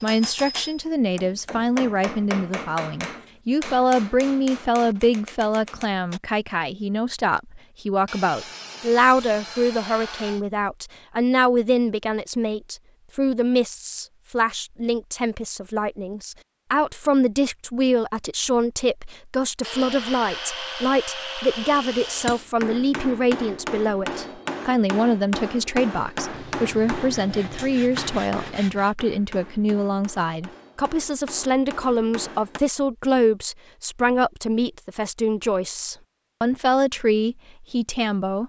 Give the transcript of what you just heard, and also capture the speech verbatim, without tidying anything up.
My instruction to the natives finally ripened into the following. You fella, bring me fella, big fella, clam, kai kai, he no stop, he walk about. Louder grew the hurricane without, and now within began its mate. Through the mists flashed linked tempests of lightnings. Out from the disked wheel at its shorn tip gushed a flood of light, light that gathered itself from the leaping radiance below it. Finally, one of them took his trade box, which represented three years' toil, and dropped it into a canoe alongside. Coppices of slender columns of thistled globes sprang up to meet the festooned joists. One fella tree, he tambo,